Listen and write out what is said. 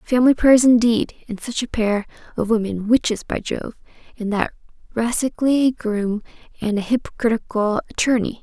Family prayers indeed, and such a pair of women, witches by Jove, and that rascally groom and a hypocritical attorney.